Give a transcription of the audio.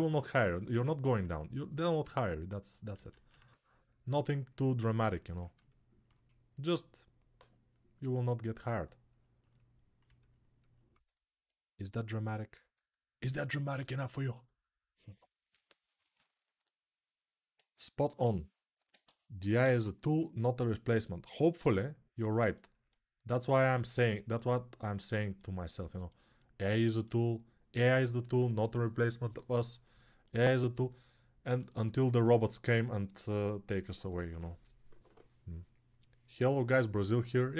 will not hire. You're not going down. They will not hire you. That's it. Nothing too dramatic, you know. Just you will not get hired. Is that dramatic? Is that dramatic enough for you? Spot on. DI is a tool, not a replacement. Hopefully, you're right. That's why I'm saying, that's what I'm saying to myself, you know. AI is a tool. AI is the tool, not a replacement of us. AI is a tool. And until the robots came and take us away, you know. Hello guys, Brazil here.